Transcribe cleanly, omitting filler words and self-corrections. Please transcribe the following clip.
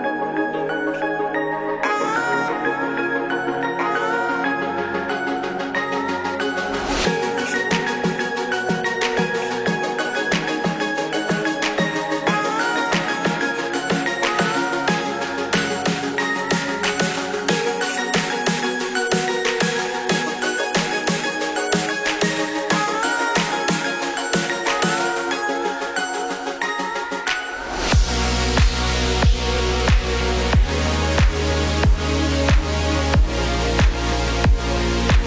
(no speech)